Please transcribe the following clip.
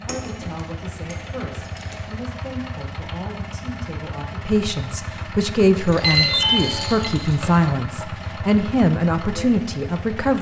hard to tell what to say at first, and was thankful for all the tea-table occupations, which gave her an excuse for keeping silence, and him an opportunity of recovering